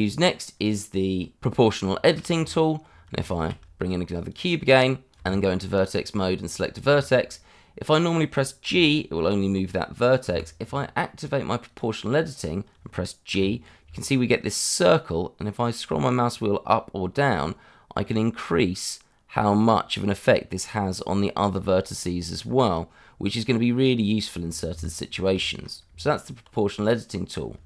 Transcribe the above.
use next is the proportional editing tool, and if I bring in another cube again and then go into vertex mode and select a vertex, if I normally press G, it will only move that vertex. If I activate my proportional editing and press G, you can see we get this circle, and if I scroll my mouse wheel up or down, I can increase how much of an effect this has on the other vertices as well, which is going to be really useful in certain situations. So that's the proportional editing tool.